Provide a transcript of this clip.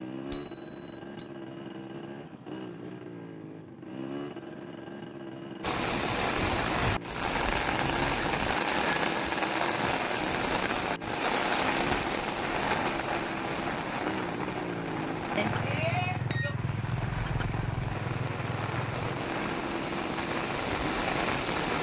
(no speech)